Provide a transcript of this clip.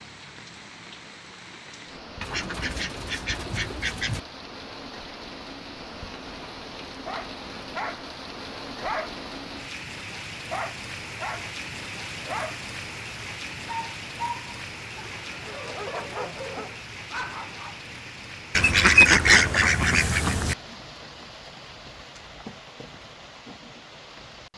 (no speech)